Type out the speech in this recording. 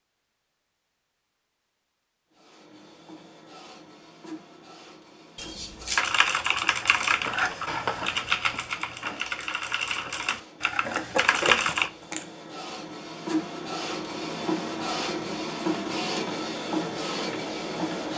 (no speech)